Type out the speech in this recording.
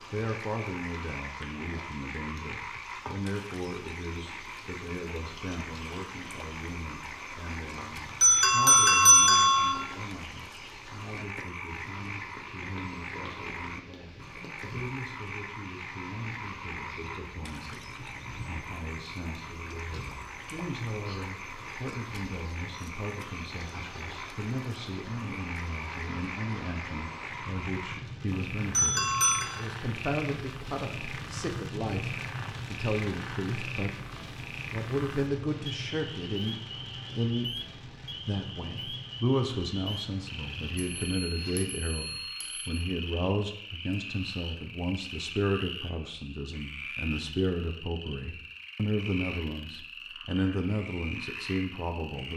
They are farther, no doubt, than we from the danger, and therefore it is that they are thus bent on working our union and their own. How they have not come to how they could return to him with also in the business for which he was preeminently famous is diplomacy, and highest sense of the word. James, however, partly from dullness and partly from selfishness, could never see any immorality in any action by which he was benefited. It is confoundedly sick of life, to tell you the truth, but what would have been the good to shirk it in that way? Lewis was now sensible that he had committed a great error when he had roused against himself at once the spirit of Protestantism and the spirit of Popery, under the Netherlands. And in the Netherlands it seemed probable that